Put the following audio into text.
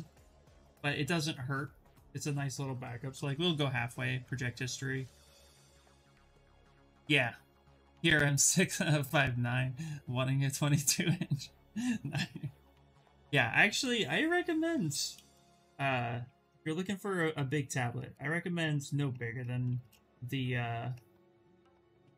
But it doesn't hurt. It's a nice little backup. So, like, we'll go halfway. Project history. Yeah. Here I'm 6'5'9", wanting a 22-inch. Yeah, actually, I recommend, if you're looking for a big tablet, I recommend no bigger than the